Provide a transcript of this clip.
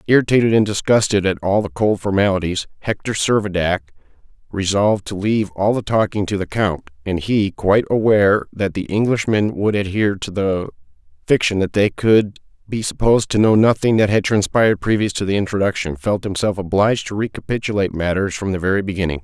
Irritated and disgusted at all the cold formalities, Hector Servadac resolved to leave all the talking to the Count, and he, quite aware that the Englishmen would adhere to the fiction that they could be supposed to know nothing that had transpired previous to the introduction, felt himself obliged to recapitulate matters from the very beginning.